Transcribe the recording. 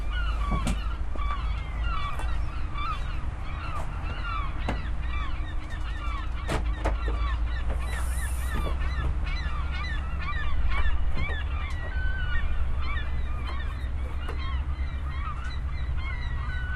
(no speech)